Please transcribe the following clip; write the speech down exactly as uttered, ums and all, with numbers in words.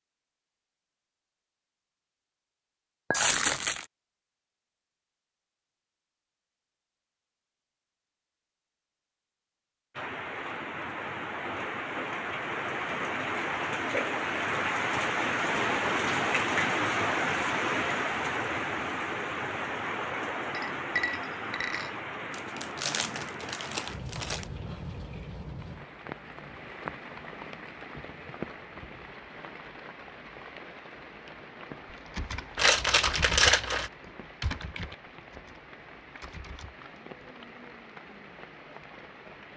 (no speech)